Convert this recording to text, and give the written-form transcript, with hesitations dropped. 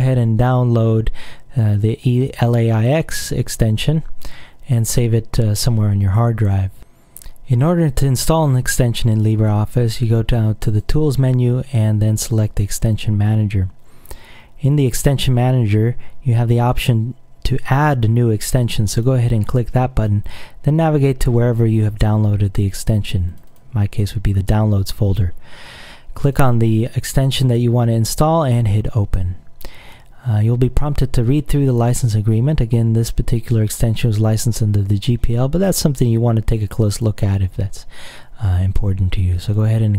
ahead and download the LAIX extension and save it somewhere on your hard drive. In order to install an extension in LibreOffice, you go down to the Tools menu and then select the Extension Manager. In the Extension Manager, you have the option to add a new extension, so go ahead and click that button, then navigate to wherever you have downloaded the extension. In my case would be the Downloads folder. Click on the extension that you want to install and hit Open. You'll be prompted to read through the license agreement. Again, this particular extension was licensed under the GPL, but that's something you want to take a close look at if that's important to you. So go ahead and